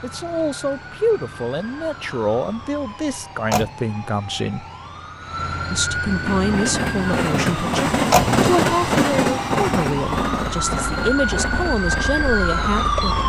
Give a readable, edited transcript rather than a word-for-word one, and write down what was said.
It's all so beautiful and natural until this kind of thing comes in. The sticking pine is a form of motion picture to a half-real or quarter-real, just as the image's poem is generally a half or